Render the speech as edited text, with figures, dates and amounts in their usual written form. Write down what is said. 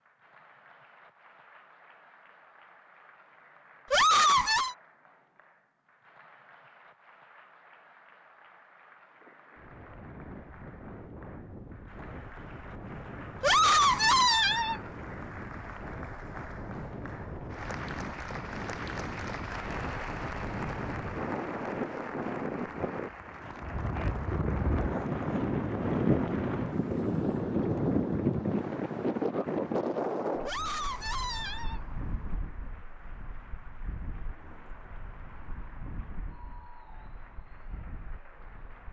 (no speech)